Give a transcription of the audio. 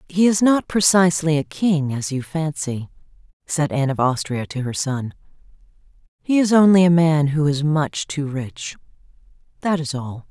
"He is not precisely a king, as you fancy," said Anne of Austria to her son. "He is only a man who is much too rich. That is all."